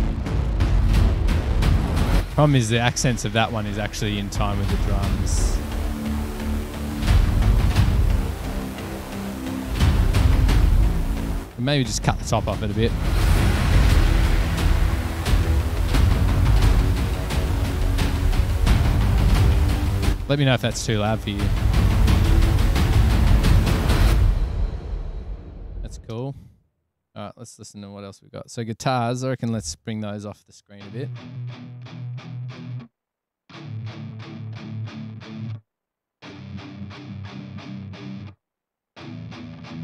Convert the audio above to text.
Problem is the accents of that one is actually in time with the drums. Maybe just cut the top off it a bit. Let me know if that's too loud for you. That's cool. All right, let's listen to what else we've got. So guitars, I reckon let's bring those off the screen a bit.